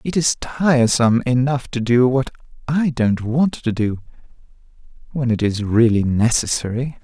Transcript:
It is tiresome enough to do what I don't want to do, when it is really necessary.